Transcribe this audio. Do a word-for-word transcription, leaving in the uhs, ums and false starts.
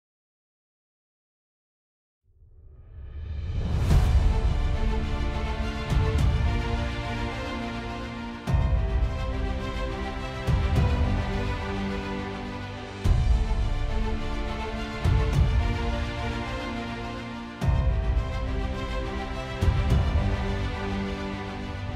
(no speech)